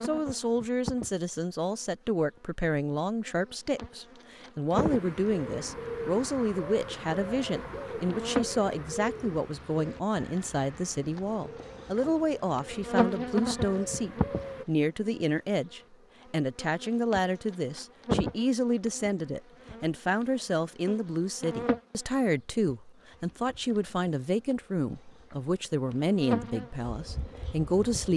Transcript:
So the soldiers and citizens all set to work preparing long, sharp sticks. And while they were doing this, Rosalie the witch had a vision, in which she saw exactly what was going on inside the city wall. A little way off she found a blue stone seat, near to the inner edge, and attaching the ladder to this, she easily descended it, and found herself in the blue city. She was tired too, and thought she would find a vacant room, of which there were many in the big palace, and go to sleep.